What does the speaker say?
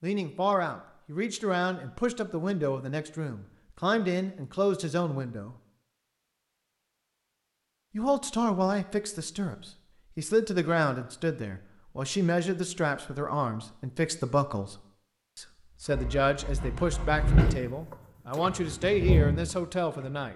Leaning far out, he reached around and pushed up the window of the next room, climbed in, and closed his own window. "You hold Star while I fix the stirrups." He slid to the ground and stood there, while she measured the straps with her arms and fixed the buckles. Said the judge as they pushed back from the table, "I want you to stay here in this hotel for the night.